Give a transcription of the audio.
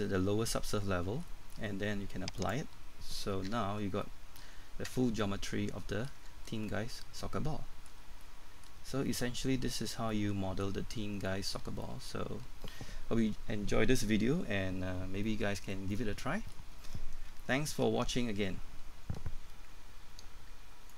the lower subsurf level, and then you can apply it. So now you got the full geometry of the Team Guys soccer ball. So essentially this is how you model the Team Guys soccer ball. So hope you enjoyed this video, and maybe you guys can give it a try. Thanks for watching again.